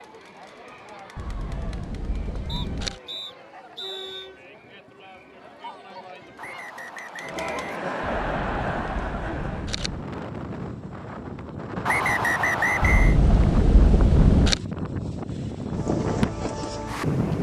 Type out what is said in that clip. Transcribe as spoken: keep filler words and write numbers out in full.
(no speech)